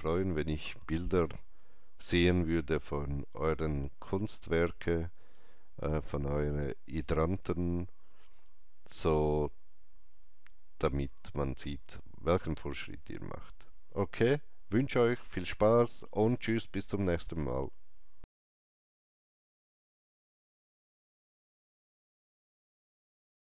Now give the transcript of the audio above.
freuen, wenn ich Bilder sehen würde von euren Kunstwerke, von euren Hydranten, so damit man sieht, welchen Fortschritt ihr macht. Okay, wünsche euch viel Spaß und tschüss, bis zum nächsten Mal.